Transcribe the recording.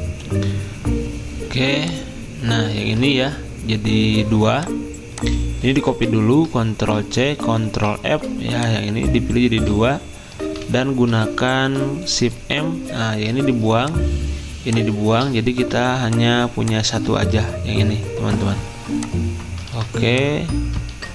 Oke, nah yang ini ya jadi 2. Ini di copy dulu, Ctrl C, Ctrl F ya, yang ini dipilih jadi 2 dan gunakan Shift M. Nah, yang ini dibuang. Ini dibuang, jadi kita hanya punya 1 aja yang ini, teman-teman. Oke.